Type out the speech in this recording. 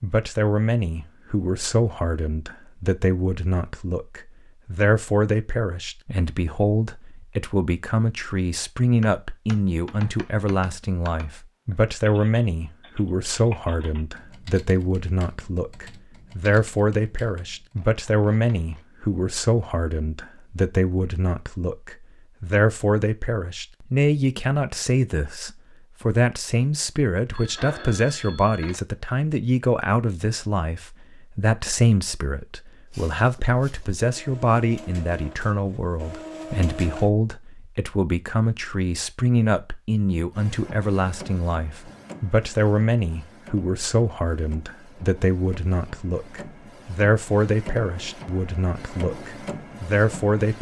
But there were many who were so hardened that they would not look. Therefore they perished. And behold, it will become a tree springing up in you unto everlasting life. But there were many who were so hardened that they would not look. Therefore they perished. But there were many who were so hardened that they would not look. Therefore they perished. Nay, ye cannot say this. For that same Spirit which doth possess your bodies at the time that ye go out of this life, that same Spirit will have power to possess your body in that eternal world. And behold, it will become a tree springing up in you unto everlasting life. But there were many who were so hardened that they would not look. Therefore they perished, would not look. Therefore they